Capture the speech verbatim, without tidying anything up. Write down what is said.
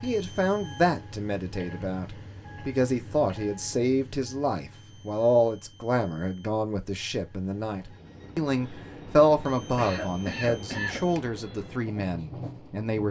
he had found that to meditate about, because he thought he had saved his life while all its glamour had gone with the ship in the night. The feeling fell from above on the heads and shoulders of the three men, and they were